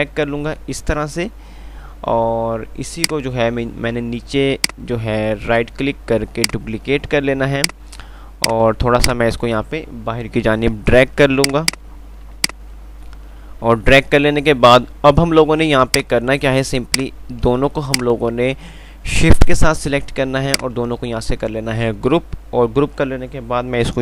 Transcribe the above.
Drag कर लूँगा इस तरह से, और इसी को जो है मैंने नीचे जो है राइट क्लिक करके डुप्लिकेट कर लेना है, और थोड़ा सा मैं इसको यहाँ पे बाहर की जानिब ड्रैग कर लूँगा। और ड्रैग कर लेने के बाद अब हम लोगों ने यहाँ पे करना क्या है, सिंपली दोनों को हम लोगों ने शिफ्ट के साथ सिलेक्ट करना है और दोनों को यहाँ से कर लेना है ग्रुप, और ग्रुप कर लेने के बाद मैं इसको